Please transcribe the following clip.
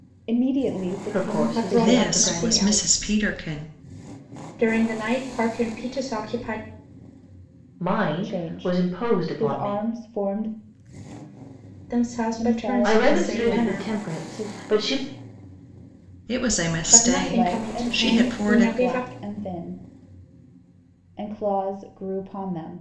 Immediately, the Report. This was Mrs. Peterkin. During the night, Parker and Peters occupied. Mine was imposed upon me. Arms formed themselves by turns. I registered the temperance, but she. It was a mistake. She had poured it. And claws grew upon them.